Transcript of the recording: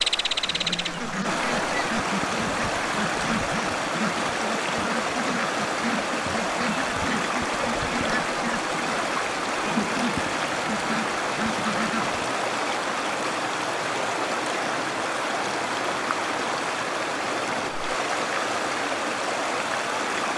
(no speech)